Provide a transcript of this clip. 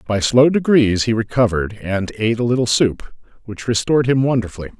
By slow degrees he recovered and ate a little soup, which restored him wonderfully.